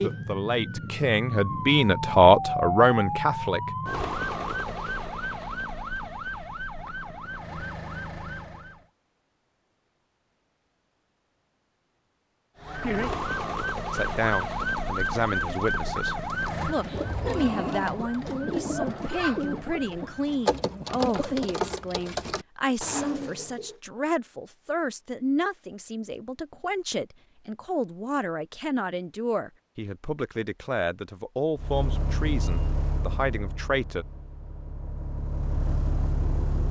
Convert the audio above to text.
that the late king had been at heart a Roman Catholic. Sat down and examined his witnesses. Look, let me have that one. He's so pink and pretty and clean. Oh, he exclaimed, I suffer such dreadful thirst that nothing seems able to quench it, and cold water I cannot endure. He had publicly declared that of all forms of treason, the hiding of traitor